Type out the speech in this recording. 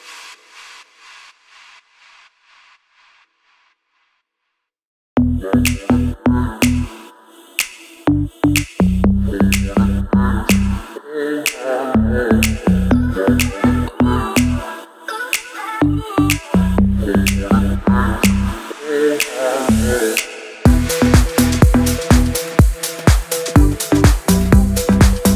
(no speech)